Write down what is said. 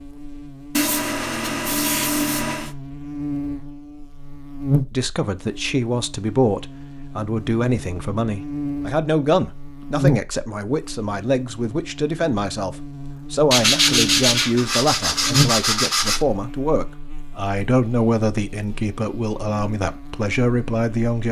discovered that she was to be bought, and would do anything for money. I had no gun, nothing except my wits and my legs with which to defend myself, so I naturally began to use the latter until I could get the former to work. "I don't know whether the innkeeper will allow me that pleasure," replied the young gentleman.